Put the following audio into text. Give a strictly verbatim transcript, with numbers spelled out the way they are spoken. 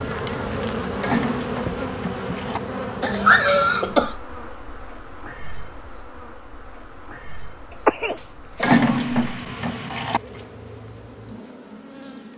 (no speech)